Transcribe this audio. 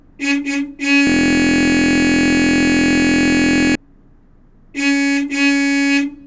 (no speech)